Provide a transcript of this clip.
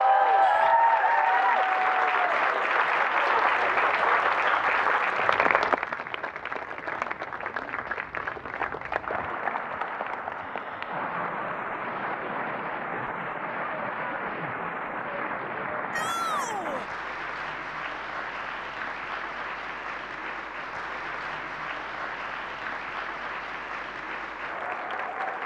(no speech)